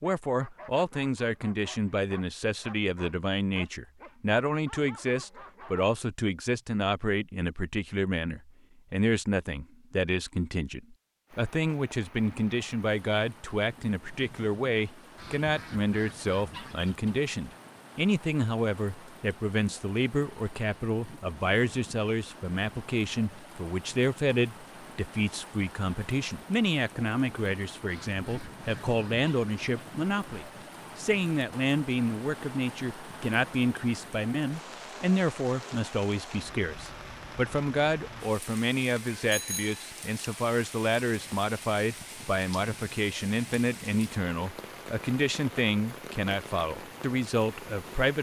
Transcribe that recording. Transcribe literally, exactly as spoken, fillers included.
Wherefore, all things are conditioned by the necessity of the divine nature, not only to exist, but also to exist and operate in a particular manner. And there is nothing that is contingent. A thing which has been conditioned by God to act in a particular way cannot render itself unconditioned. Anything, however, that prevents the labor or capital of buyers or sellers from application for which they are fitted defeats free competition. Many economic writers, for example, have called land ownership monopoly, saying that land being the work of nature cannot be increased by men, and therefore must always be scarce. But from God or from any of his attributes, insofar as the latter is modified by a modification infinite and eternal, a conditioned thing cannot follow. The result of private